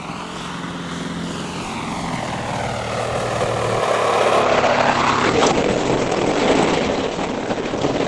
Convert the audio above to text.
(no speech)